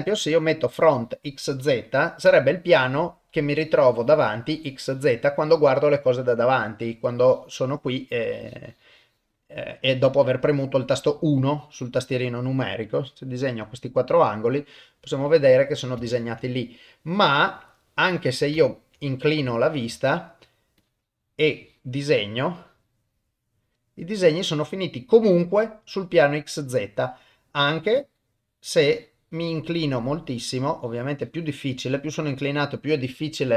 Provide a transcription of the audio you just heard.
se io metto front XZ sarebbe il piano che mi ritrovo davanti XZ quando guardo le cose da davanti, quando sono qui e dopo aver premuto il tasto 1 sul tastierino numerico. Se disegno questi 4 angoli possiamo vedere che sono disegnati lì, ma anche se io inclino la vista e disegno, i disegni sono finiti comunque sul piano XZ, anche se mi inclino moltissimo. Ovviamente è più difficile, più sono inclinato più è difficile